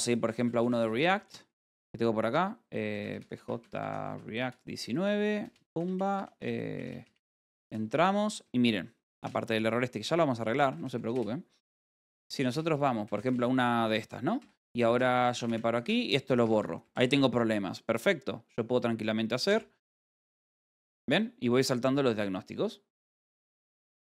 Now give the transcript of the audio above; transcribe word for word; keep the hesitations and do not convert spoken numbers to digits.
Sí, por ejemplo, a uno de React, que tengo por acá, eh, P J React diecinueve, pumba, eh, entramos y miren, aparte del error este que ya lo vamos a arreglar, no se preocupen. Si nosotros vamos, por ejemplo, a una de estas, ¿no? Y ahora yo me paro aquí y esto lo borro. Ahí tengo problemas. Perfecto. Yo puedo tranquilamente hacer. ¿Ven? Y voy saltando los diagnósticos.